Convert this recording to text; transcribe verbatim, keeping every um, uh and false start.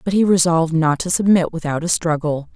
but he resolved not to submit without a struggle.